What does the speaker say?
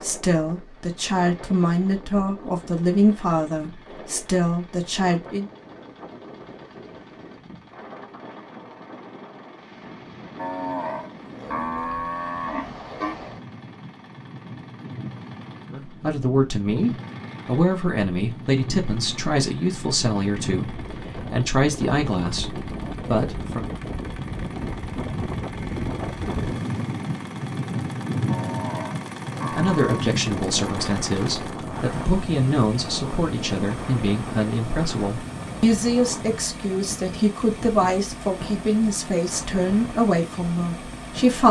Still, the child reminded her of the living father. Still, the child uttered the word to me. Aware of her enemy, Lady Tippins tries a youthful sally or two, and tries the eyeglass, but another objectionable circumstance is that the pokey unknowns support each other in being unimpressible. Easiest excuse that he could devise for keeping his face turned away from her. She found